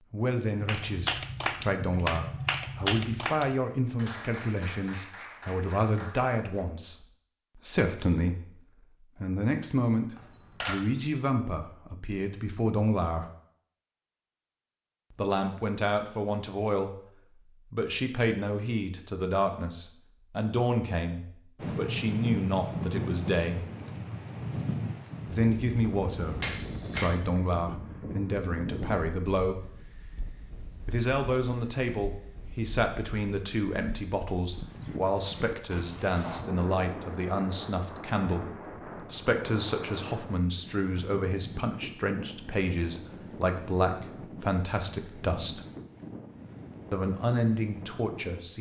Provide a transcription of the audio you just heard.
Well then, wretches, cried Danglars, I will defy your infamous calculations. I would rather die at once. Certainly. And the next moment, Luigi Vampa appeared before Danglars. The lamp went out for want of oil, but she paid no heed to the darkness, and dawn came, but she knew not that it was day. Then give me water, cried Danglars, endeavouring to parry the blow. With his elbows on the table, he sat between the two empty bottles, while spectres danced in the light of the unsnuffed candle, spectres such as Hoffmann strews over his punch-drenched pages like black, fantastic dust. Of an unending torture